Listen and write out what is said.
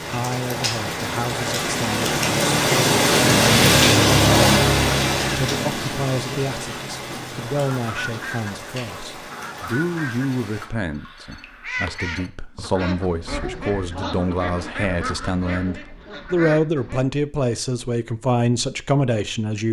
High overhead, the houses extended where the occupiers of the attics could well now shake hands across. Do you repent? Asked a deep, solemn voice which caused Danglars' hair to stand on end. The road, there are plenty of places where you can find such accommodation as you